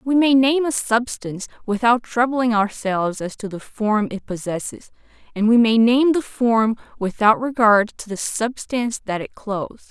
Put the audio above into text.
We may name a substance without troubling ourselves as to the form it possesses, and we may name the form without regard to the substance that it clothes.